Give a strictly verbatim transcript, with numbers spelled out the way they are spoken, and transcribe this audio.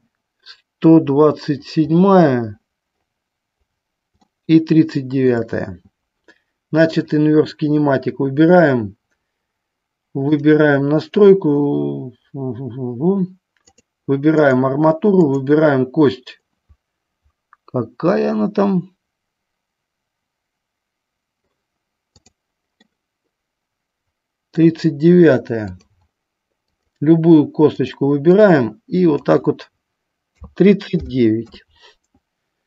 сто двадцать седьмая и тридцать девятая. Значит, Inverse Kinematic выбираем. Выбираем настройку. Выбираем арматуру. Выбираем кость. Какая она там? тридцать девятая. Любую косточку выбираем. И вот так вот тридцать девять.